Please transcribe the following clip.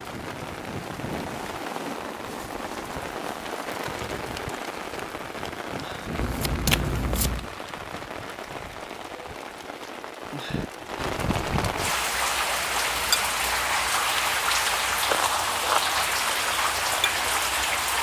(no speech)